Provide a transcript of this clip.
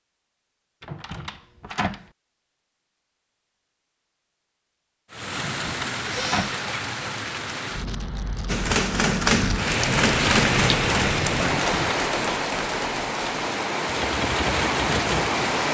(no speech)